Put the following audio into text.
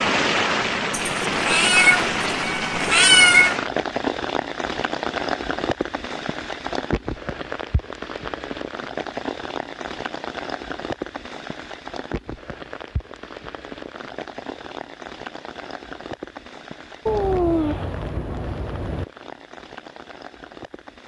(no speech)